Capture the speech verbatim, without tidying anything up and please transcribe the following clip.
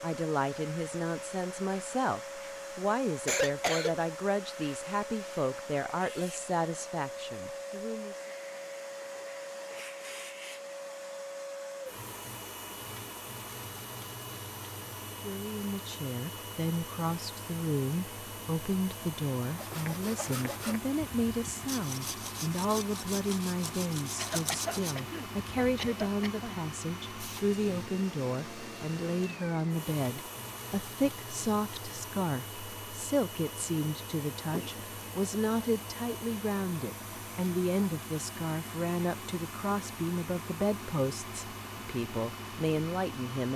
I delight in his nonsense myself. Why is it therefore that I grudge these happy folk their artless satisfaction? The room is Willie in the chair, then crossed the room, opened the door, and listened, and then it made a sound, and all the blood in my veins stood still. I carried her down the passage, through the open door, and laid her on the bed. A thick, soft scarf, silk it seemed to the touch, was knotted tightly round it, and the end of the scarf ran up to the crossbeam above the bedposts. People may enlighten him